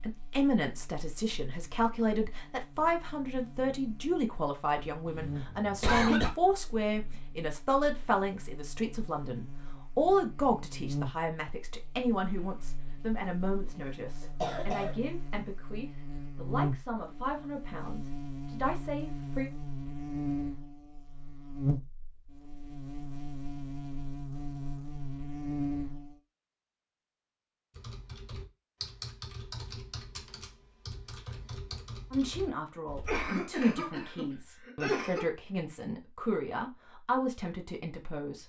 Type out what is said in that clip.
An eminent statistician has calculated that 530 duly qualified young women are now standing foursquare in a stolid phalanx in the streets of London, all agog to teach the higher mathematics to anyone who wants them at a moment's notice. And I give and bequeath the like sum of £500. Did I say free? One tune, after all, in two different keys. With Frederick Higginson, courier, I was tempted to interpose.